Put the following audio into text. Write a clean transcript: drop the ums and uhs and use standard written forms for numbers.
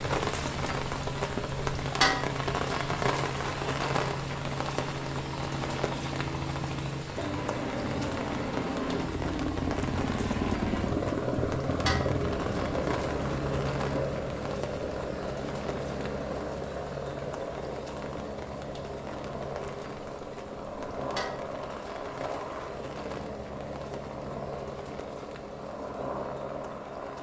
(no speech)